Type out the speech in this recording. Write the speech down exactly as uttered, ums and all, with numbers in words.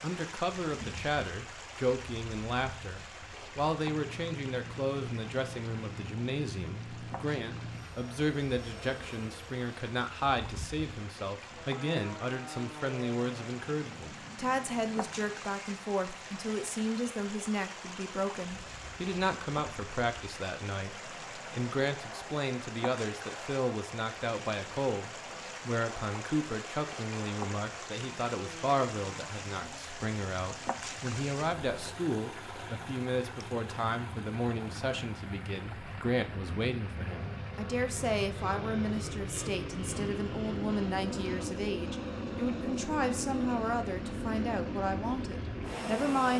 Under cover of the chatter, joking, and laughter, while they were changing their clothes in the dressing room of the gymnasium, Grant, observing the dejection Springer could not hide to save himself, again uttered some friendly words of encouragement. Tad's head was jerked back and forth until it seemed as though his neck would be broken. He did not come out for practice that night, and Grant explained to the others that Phil was knocked out by a cold, whereupon Cooper chucklingly remarked that he thought it was Farville that had knocked Springer out. When he arrived at school, a few minutes before time for the morning session to begin, Grant was waiting for him. I dare say if I were a minister of state instead of an old woman ninety years of age, I would contrive somehow or other to find out what I wanted. Never mind